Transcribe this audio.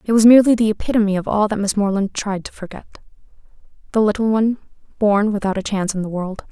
It was merely the epitome of all that Miss Moreland tried to forget. The little one, born without a chance in the world,